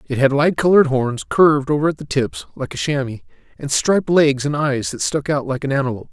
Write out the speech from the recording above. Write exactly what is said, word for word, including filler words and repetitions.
It had light-colored horns curved over at the tips like a chamois, and striped legs and eyes that stuck out like an antelope.